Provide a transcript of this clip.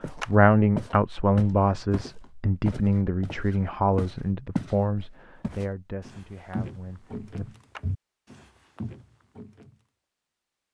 rounding out swelling bosses and deepening the retreating hollows into the forms they are destined to have when